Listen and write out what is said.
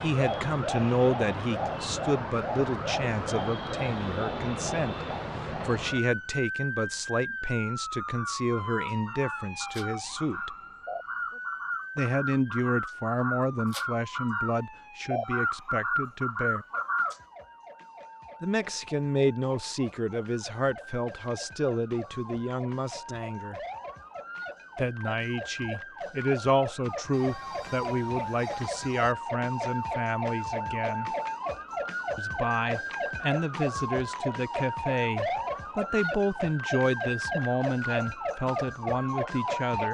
He had come to know that he stood but little chance of obtaining her consent, for she had taken but slight pains to conceal her indifference to his suit. They had endured far more than flesh and blood should be expected to bear. The Mexican made no secret of his heartfelt hostility to the young mustanger. Naichi, it is also true that we would like to see our friends and families again. By and the visitors to the cafe, but they both enjoyed this moment and felt at one with each other.